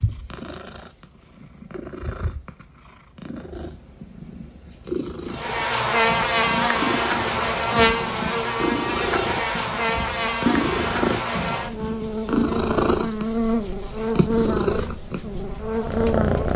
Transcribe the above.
(no speech)